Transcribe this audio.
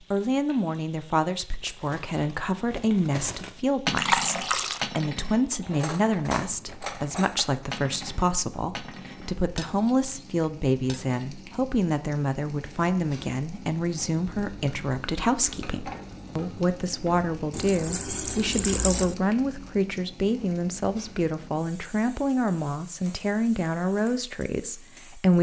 Early in the morning, their father's pitchfork had uncovered a nest of field mice, and the twins had made another nest, as much like the first as possible, to put the homeless field babies in, hoping that their mother would find them again and resume her interrupted housekeeping. What this water will do, we should be overrun with creatures bathing themselves beautiful and trampling our moss and tearing down our rose trees.